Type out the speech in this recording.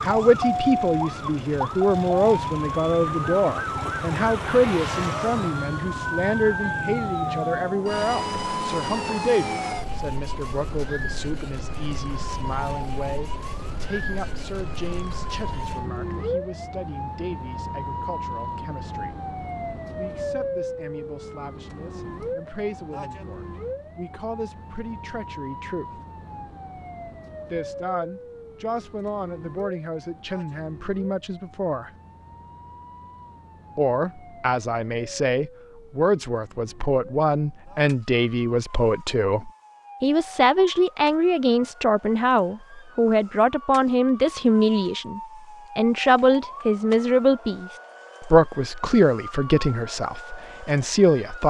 How witty people used to be here, who were morose when they got out of the door, and how courteous and friendly men who slandered and hated each other everywhere else. Sir Humphrey Davy, said Mr. Brooke over the soup in his easy, smiling way, taking up Sir James Chetham's remark that he was studying Davy's agricultural chemistry. We accept this amiable slavishness and praise the woman for it. We call this pretty treachery truth. This done, Joss went on at the boarding house at Cheltenham pretty much as before. Or, as I may say, Wordsworth was poet 1 and Davy was poet 2. He was savagely angry against Torpenhow, who had brought upon him this humiliation, and troubled his miserable peace. Brooke was clearly forgetting herself, and Celia thought